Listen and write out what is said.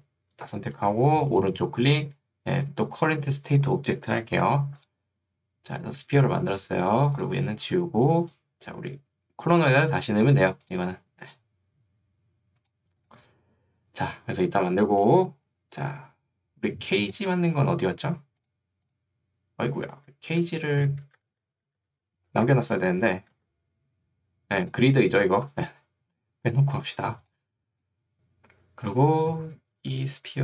다 선택하고 오른쪽 클릭. 네, 또 current state object 할게요. 자, 스피어를 만들었어요. 그리고 얘는 지우고, 자, 우리 콜로노에다 다시 넣으면 돼요. 이거는. 네. 자, 그래서 이따 만들고, 자, 우리 케이지 만든 건 어디였죠? 아이고야, 케이지를 남겨놨어야 되는데, 네, 그리드이죠, 이거. 빼놓고 합시다. 그리고 이 스피어